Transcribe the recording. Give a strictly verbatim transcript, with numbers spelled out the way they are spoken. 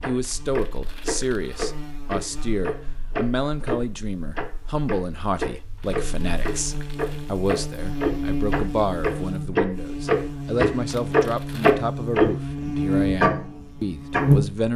He was stoical, serious, austere, a melancholy dreamer, humble and haughty, like fanatics. I was there. I broke a bar of one of the windows. I let myself drop from the top of a roof, and here I am. Breathed, was venerable.